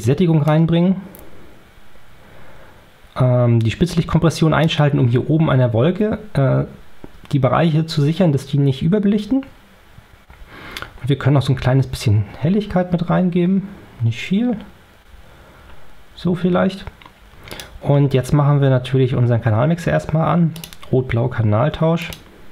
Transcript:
Sättigung reinbringen. Die Spitzlichtkompression einschalten, um hier oben an der Wolke die Bereiche zu sichern, dass die nicht überbelichten. Und wir können noch so ein kleines bisschen Helligkeit mit reingeben. Nicht viel. So vielleicht. Und jetzt machen wir natürlich unseren Kanalmixer erstmal an. Rot-Blau Kanaltausch.